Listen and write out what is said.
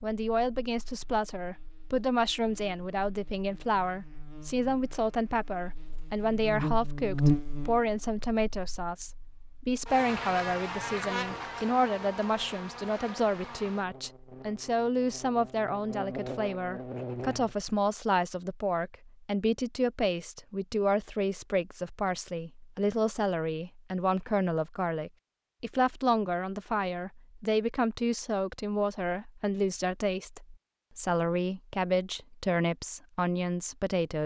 When the oil begins to splutter, put the mushrooms in without dipping in flour. Season with salt and pepper, and when they are half cooked, pour in some tomato sauce. Be sparing, however, with the seasoning, in order that the mushrooms do not absorb it too much, and so lose some of their own delicate flavor. Cut off a small slice of the pork, and beat it to a paste with 2 or 3 sprigs of parsley, a little celery, and 1 kernel of garlic. If left longer on the fire, they become too soaked in water and lose their taste. Celery, cabbage, turnips, onions, potatoes.